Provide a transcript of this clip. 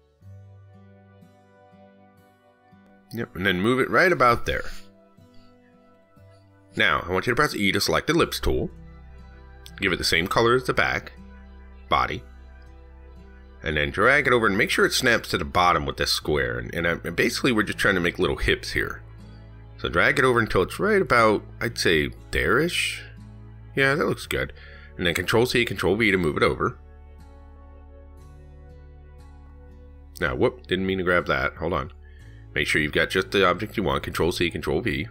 Yep, and then move it right about there. Now, I want you to press E to select the ellipse tool. Give it the same color as the back, body. And then drag it over and make sure it snaps to the bottom with this square. And basically, we're just trying to make little hips here. So drag it over until it's right about, I'd say, there-ish. Yeah, that looks good. And then Control-C, Control-V to move it over. Now, whoop, didn't mean to grab that. Hold on. Make sure you've got just the object you want. Control-C, Control-V.